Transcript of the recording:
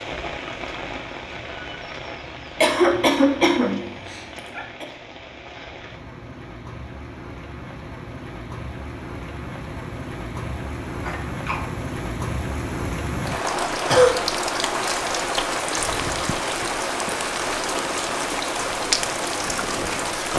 (no speech)